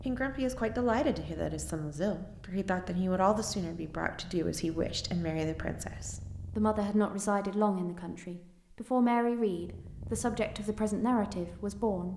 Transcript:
King Grumpy is quite delighted to hear that his son was ill, for he thought that he would all the sooner be brought to do as he wished and marry the princess. The mother had not resided long in the country before Mary Read, the subject of the present narrative, was born.